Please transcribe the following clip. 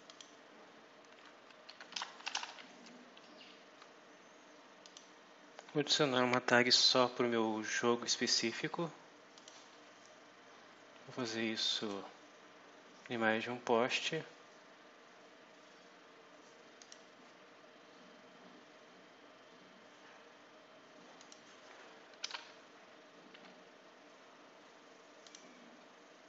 Vou adicionar uma tag só para o meu jogo específico. Vou fazer isso em mais de um post.